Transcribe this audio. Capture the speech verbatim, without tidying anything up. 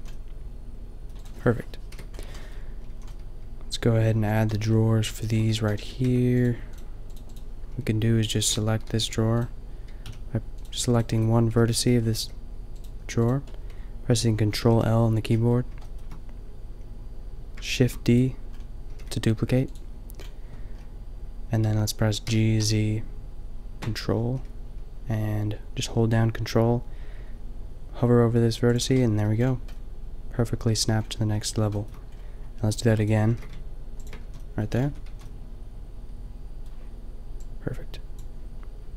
Perfect. Let's go ahead and add the drawers for these right here. What we can do is just select this drawer by selecting one vertex of this drawer, pressing control L on the keyboard, shift D to duplicate, and then let's press G, Z, control, and just hold down control, hover over this vertex, and there we go. Perfectly snapped to the next level. Now let's do that again. Right there. Perfect.